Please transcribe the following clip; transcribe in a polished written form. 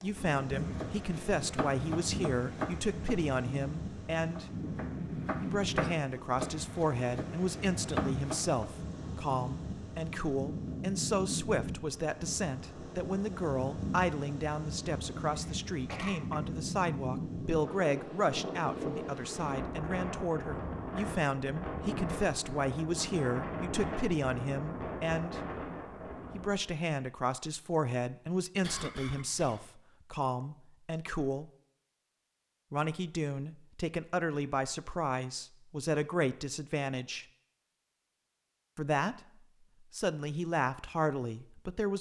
You found him. He confessed why he was here. You took pity on him, and he brushed a hand across his forehead and was instantly himself, calm and cool, and so swift was that descent that when the girl, idling down the steps across the street, came onto the sidewalk, Bill Gregg rushed out from the other side and ran toward her. You found him. He confessed why he was here. You took pity on him, and he brushed a hand across his forehead and was instantly himself, calm and cool. Ronicky Doon, taken utterly by surprise, was at a great disadvantage. For that? Suddenly he laughed heartily, but there was